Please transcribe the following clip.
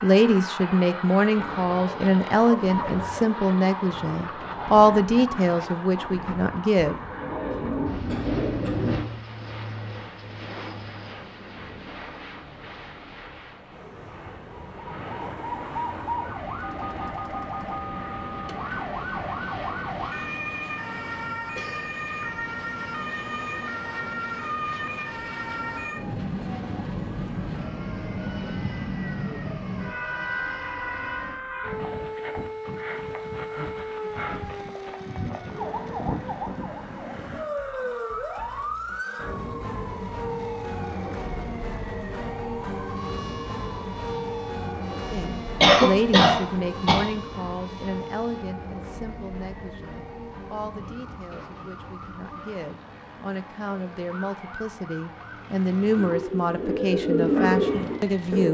Ladies should make morning calls in an elegant and simple negligee, all the details of which we cannot give. Ladies should make morning calls in an elegant and simple negligee, all the details of which we cannot give, on account of their multiplicity and the numerous modification of fashion.